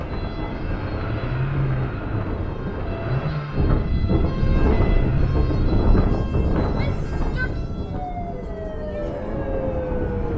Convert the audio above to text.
Mr.